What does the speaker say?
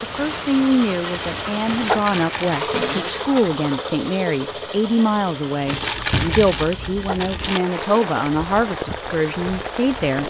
The first thing we knew was that Anne had gone up west to teach school again at St. Mary's, 80 miles away. And Gilbert, he went out to Manitoba on a harvest excursion and stayed there.